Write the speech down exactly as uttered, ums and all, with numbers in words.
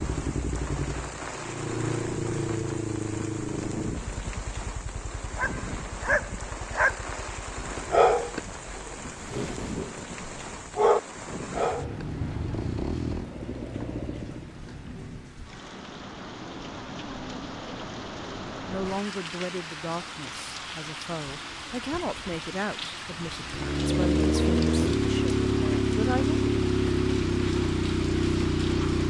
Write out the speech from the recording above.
No longer dreaded the darkness as a foe. I cannot make it out, admitted Clarence, running his fingers through the ship. But I think